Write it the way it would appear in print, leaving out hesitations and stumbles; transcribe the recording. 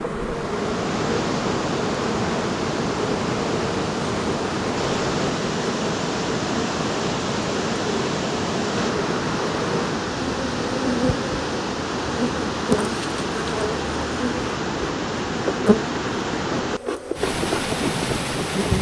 (no speech)